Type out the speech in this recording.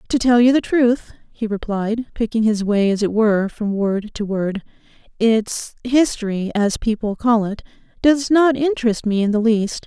"To tell you the truth," he replied, picking his way, as it were, from word to word, "its history, as people call it, does not interest me in the least.